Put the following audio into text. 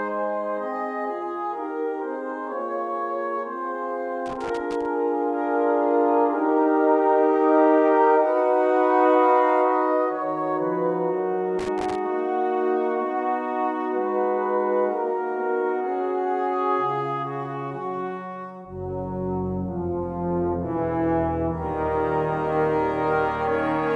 (no speech)